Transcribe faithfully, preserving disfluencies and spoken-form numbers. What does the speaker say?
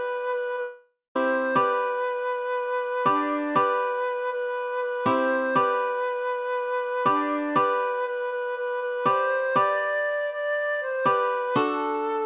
(no speech)